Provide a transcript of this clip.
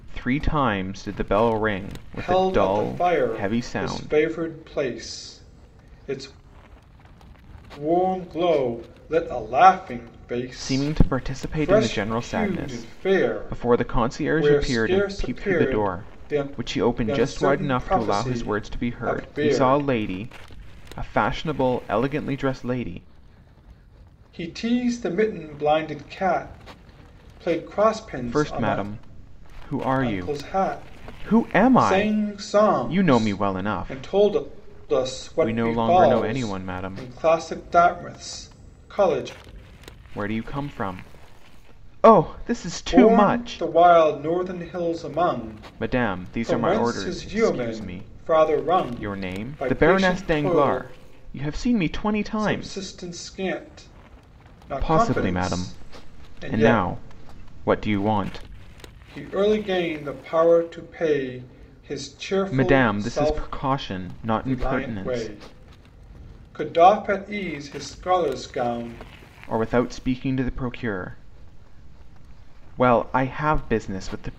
3 times did the bell ring with a dull, heavy sound. His favorite place. Its warm glow lit a laughing face, seeming to participate in the general sadness, before the concierge appeared and peeped through the door, which he opened just wide enough to allow his words to be heard. He saw a lady, a fashionable, elegantly dressed lady. He teased the mitten-blinded cat, played crosspins. First, madam, who are you? Hat, who am I? Sang songs, you know me well enough. And told us what we no longer know anyone, madam. In classic Dartmouth's college. Where do you come from? Oh, this is too much. The wild northern hills among. Madame, these are my orders. Excuse me. Father rung. Your name? The Baroness Danglars. You have seen me 20 times. Subsistence scant. Possibly, madam. And now, what do you want? He early gained the power to pay his cheerful, madame, this is precaution, not impertinence. Way. Could doff at ease his scholar's gown, or without speaking to the procureur. Well, I have business with the